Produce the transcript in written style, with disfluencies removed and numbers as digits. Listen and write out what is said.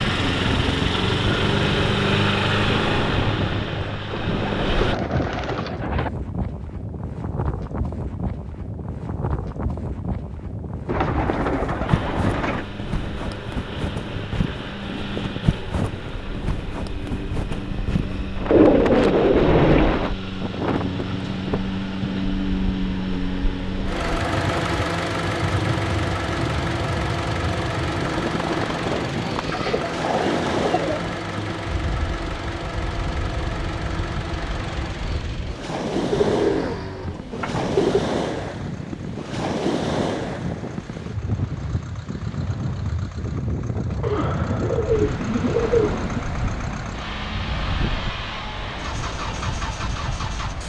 (no speech)